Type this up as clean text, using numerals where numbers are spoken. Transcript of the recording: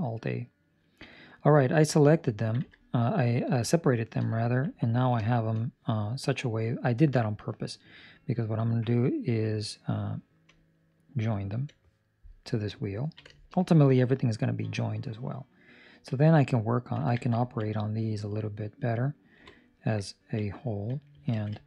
all day. All right, I selected them. I separated them rather, and now I have them such a way. I did that on purpose because what I'm going to do is join them to this wheel. Ultimately, everything is going to be joined as well. So then I can operate on these a little bit better as a whole, and